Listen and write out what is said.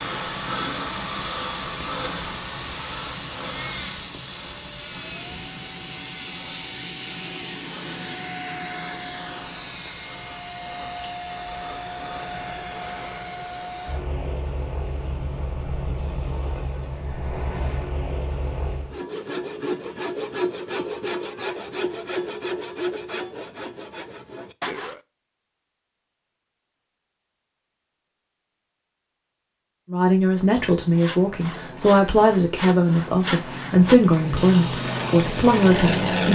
Writing are as natural to me as walking, so I applied at a cab owner's office and soon got employment. I was flung open